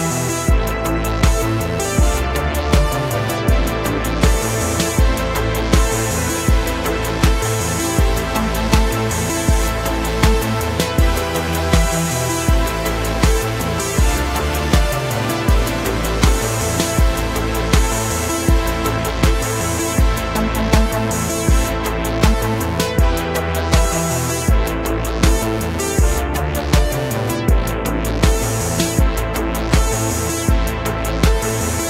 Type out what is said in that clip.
(no speech)